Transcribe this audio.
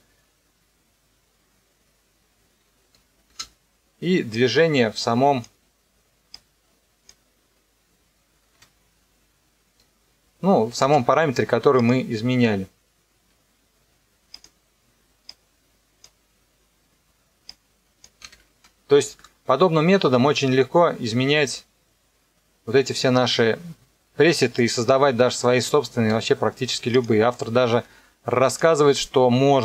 И движение в самом, в самом параметре, который мы изменяли. То есть подобным методом очень легко изменять вот эти все наши пресеты и создавать даже свои собственные, вообще практически любые. Автор даже рассказывает, что можно